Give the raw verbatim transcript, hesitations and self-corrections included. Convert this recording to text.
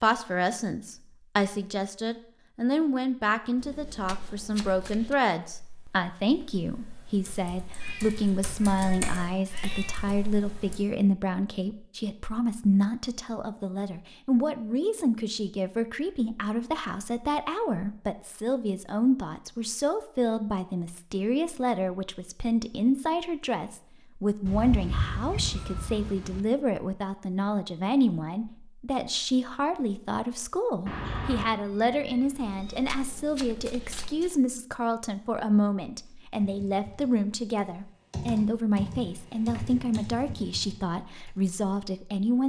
Phosphorescence, I suggested, and then went back into the talk for some broken threads. "Ah, thank you," he said, looking with smiling eyes at the tired little figure in the brown cape. She had promised not to tell of the letter, and what reason could she give for creeping out of the house at that hour? But Sylvia's own thoughts were so filled by the mysterious letter which was pinned inside her dress, with wondering how she could safely deliver it without the knowledge of anyone, that she hardly thought of school. He had a letter in his hand and asked Sylvia to excuse Missus Carleton for a moment, and they left the room together. "And over my face, and they'll think I'm a darky," she thought, resolved if anyone